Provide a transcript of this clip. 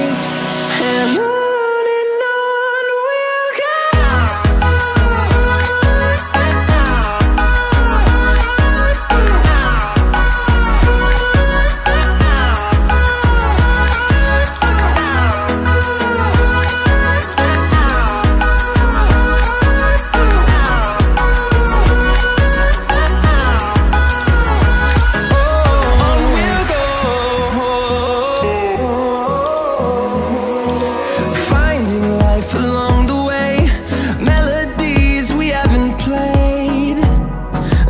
And on we'll go. Along the way, melodies we haven't played.